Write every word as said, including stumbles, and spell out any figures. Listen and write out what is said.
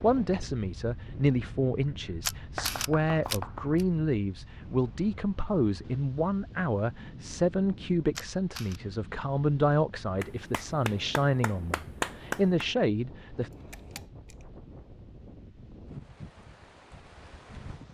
One decimetre, nearly four inches, square of green leaves will decompose in one hour seven cubic centimetres of carbon dioxide if the sun is shining on them. In the shade, the